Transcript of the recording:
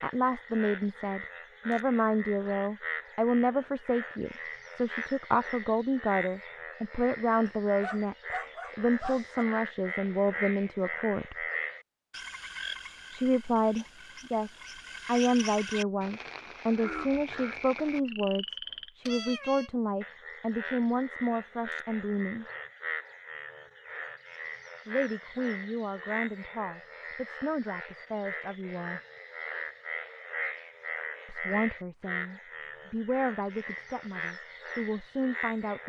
At last the maiden said, "Never mind, dear roe, I will never forsake you." So she took off her golden garter and put it round the roe's neck, then pulled some rushes and wove them into a cord. She replied, "Yes, I am thy dear wife." And as soon as she had spoken these words, she was restored to life and became once more fresh and blooming. "Lady Queen, you are grand and tall, but Snowdrop is fairest of you all." Warned her, saying, "Beware of thy wicked stepmother, who will soon find out